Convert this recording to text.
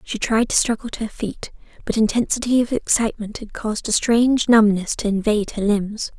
She tried to struggle to her feet, but intensity of excitement had caused a strange numbness to invade her limbs.